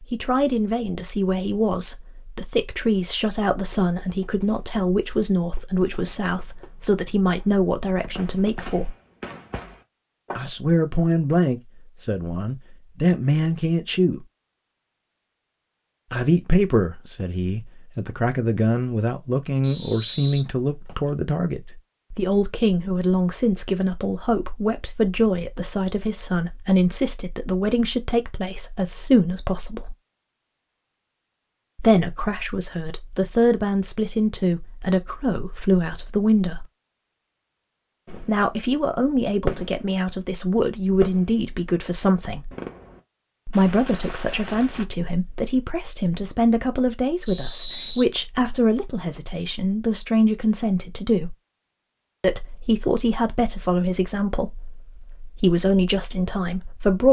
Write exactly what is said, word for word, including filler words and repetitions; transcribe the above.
He tried in vain to see where he was. The thick trees shut out the sun, and he could not tell which was north and which was south, so that he might know what direction to make for. "I swear point blank," said one, "that man can't shoot." "I've eat paper," said he, at the crack of the gun, without looking or seeming to look toward the target. The old king, who had long since given up all hope, wept for joy at the sight of his son, and insisted that the wedding should take place as soon as possible. Then a crash was heard, the third band split in two, and a crow flew out of the window. "Now, if you were only able to get me out of this wood, you would indeed be good for something. My brother took such a fancy to him that he pressed him to spend a couple of days with us, which, after a little hesitation, the stranger consented to do. That he thought he had better follow his example. He was only just in time, for